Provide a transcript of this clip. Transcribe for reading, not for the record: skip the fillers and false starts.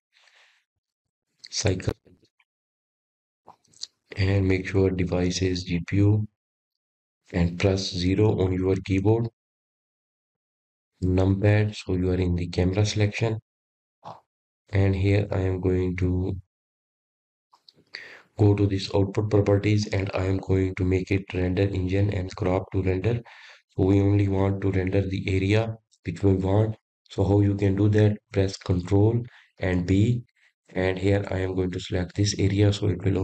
cycle, and make sure device is GPU and press 0 on your keyboard, numpad, so you are in the camera selection, and here I am going to go to this output properties and I am going to make it render engine and crop to render. So we only want to render the area which we want. So how you can do that? Press Ctrl and B, and here I am going to select this area, so it will